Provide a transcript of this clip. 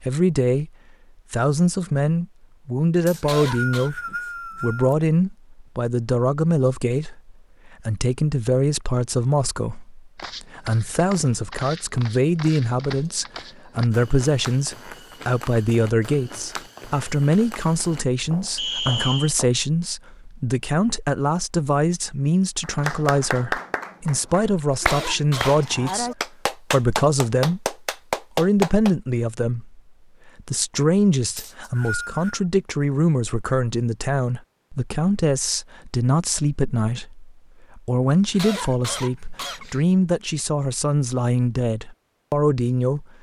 Every day, thousands of men wounded at Borodino were brought in by the Dorogomilov Gate and taken to various parts of Moscow, and thousands of carts conveyed the inhabitants and their possessions out by the other gates. After many consultations and conversations, the Count at last devised means to tranquilize her, in spite of Rostopchin's broadsheets, or because of them, or independently of them. The strangest and most contradictory rumours were current in the town. The Countess did not sleep at night, or when she did fall asleep, dreamed that she saw her sons lying dead. Borodino